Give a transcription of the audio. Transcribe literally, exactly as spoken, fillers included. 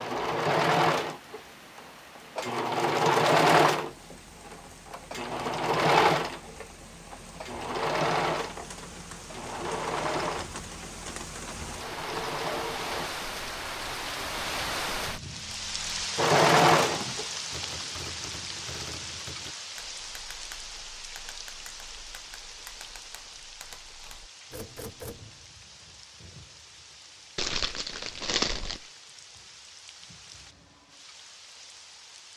(no speech)